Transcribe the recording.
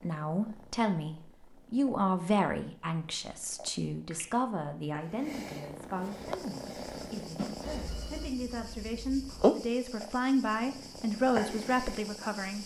Now, tell me, you are very anxious to discover the identity of Scarlet Feminine. Pending these observations, the days were flying by, and Rose was rapidly recovering.